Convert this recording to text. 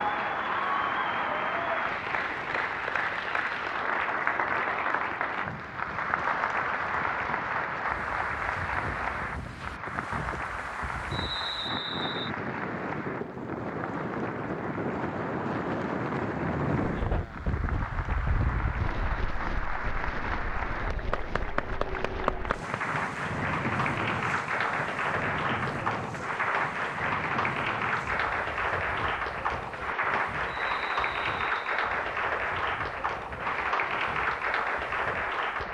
(no speech)